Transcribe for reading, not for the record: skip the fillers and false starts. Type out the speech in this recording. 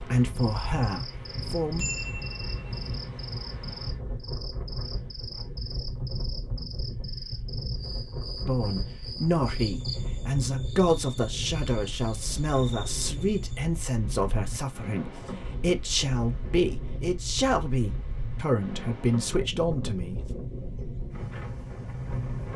And for her, form. Born Nori, and the gods of the shadow shall smell the sweet incense of her suffering. It shall be, it shall be. Current had been switched on to me.